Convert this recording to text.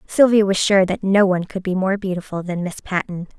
Sylvia was sure that no one could be more beautiful than Miss Patton.